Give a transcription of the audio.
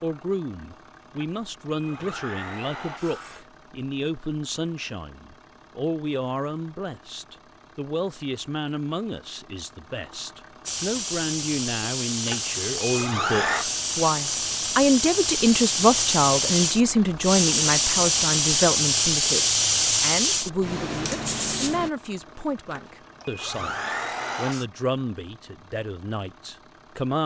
or groom, we must run glittering like a brook in the open sunshine, or we are unblessed. The wealthiest man among us is the best. No grandeur now in nature or in books. Why, I endeavoured to interest Rothschild and induce him to join me in my Palestine Development Syndicate. And, will you believe it, the man refused point blank. Other sight, when the drum beat at dead of night, command